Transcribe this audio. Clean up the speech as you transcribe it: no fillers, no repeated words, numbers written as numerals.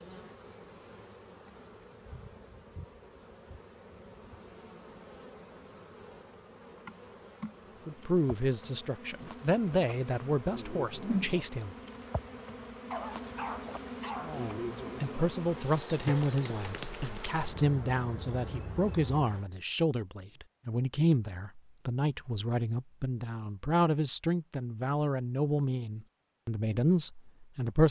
Would prove his destruction. Then they that were best horsed chased him. And Percival thrust at him with his lance, and cast him down so that he broke his arm and his shoulder blade. And when he came there, the knight was riding up and down, proud of his strength and valor and noble mien. And maidens, and Percival